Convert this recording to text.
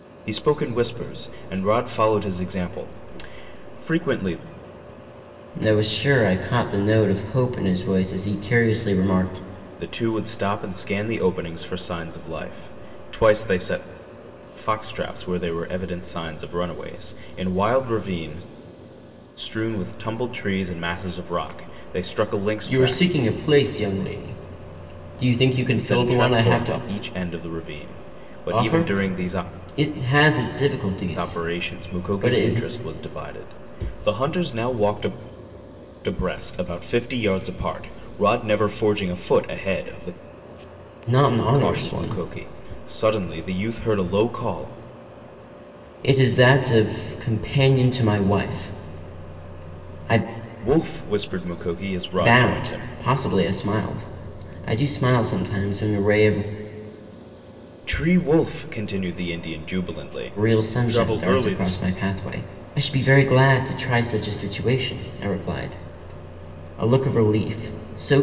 He spoke in whispers, and Rod followed his example. Frequently, I was sure I caught the note of hope in his voice as he curiously remarked, the two would stop and scan the openings for signs of life. Twice they set fox traps where there were evident signs of runaways. In wild ravine, strewn with tumbled trees and masses of rock, they struck a lynx trap. You are seeking a place, young lady. Do you think you can fill the one I have to each end of the ravine? But offer? Even during these it has its difficulties. Operations, Mukoki's interest was divided. The hunters now walked abreast, about 50 yards apart, Rod never forging a foot ahead of the cautious Mukoki. Suddenly, the youth heard a low call. It is that of companion to my wife. Wolf, whispered Mukoki as Rod joined him. Possibly I smiled. I do smile sometimes when a ray of... Tree Wolf, continued the Indian jubilantly. Real sunshine darts across my pathway. I should be very glad to try such a situation, I replied. A look of relief, so